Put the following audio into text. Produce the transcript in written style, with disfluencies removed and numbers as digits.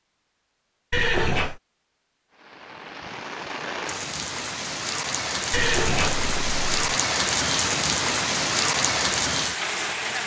(no speech)